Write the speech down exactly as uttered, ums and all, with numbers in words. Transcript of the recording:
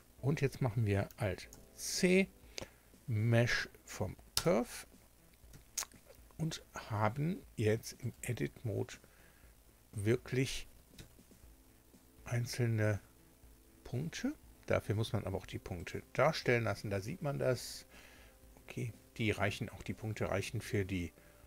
Und jetzt machen wir Alt C, Mesh vom Curve und haben jetzt im Edit Mode wirklich einzelne Punkte. Dafür muss man aber auch die Punkte darstellen lassen. Da sieht man das. Okay, die reichen, auch die Punkte reichen für die